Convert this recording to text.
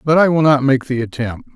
but I will not make the attempt.